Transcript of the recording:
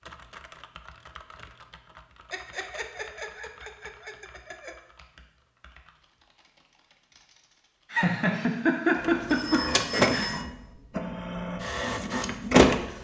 (no speech)